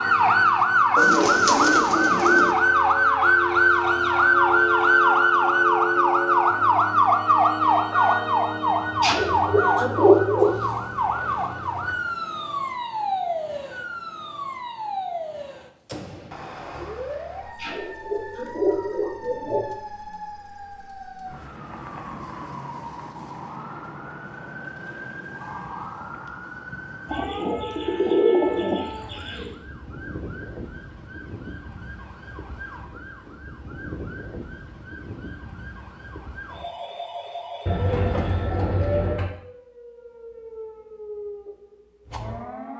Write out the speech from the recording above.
(no speech)